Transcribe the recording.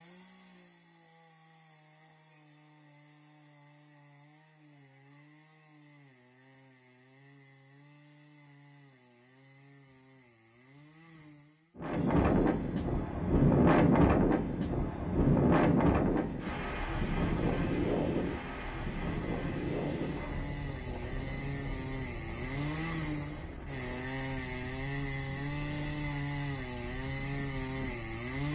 (no speech)